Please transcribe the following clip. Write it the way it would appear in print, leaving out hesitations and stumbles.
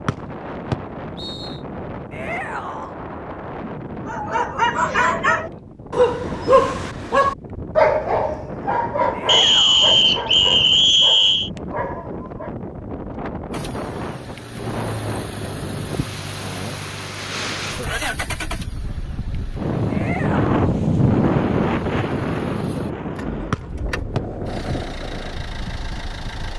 (no speech)